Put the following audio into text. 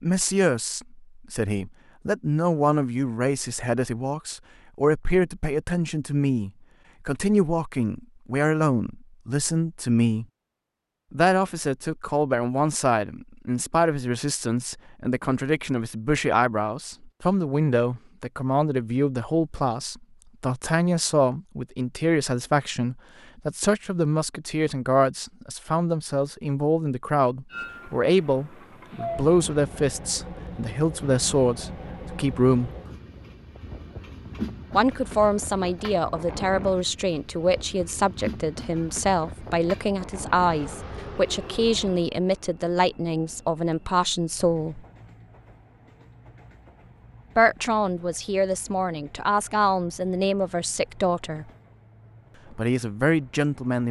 "Messieurs," said he, "let no one of you raise his head as he walks, or appear to pay attention to me. Continue walking. We are alone. Listen to me." That officer took Colbert on one side, in spite of his resistance and the contradiction of his bushy eyebrows. From the window that commanded a view of the whole Place, D'Artagnan saw, with interior satisfaction, that such of the musketeers and guards as found themselves involved in the crowd were able, with blows of their fists and the hilts of their swords, to keep room. One could form some idea of the terrible restraint to which he had subjected himself by looking at his eyes, which occasionally emitted the lightnings of an impassioned soul. Bertrand was here this morning to ask alms in the name of our sick daughter. But he is a very gentlemanly